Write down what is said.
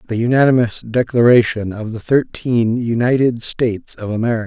The unanimous declaration of the 13 United States of America.